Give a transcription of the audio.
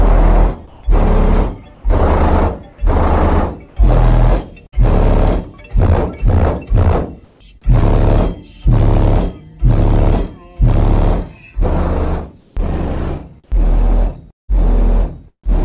(no speech)